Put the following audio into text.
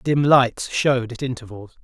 Dim lights showed at intervals.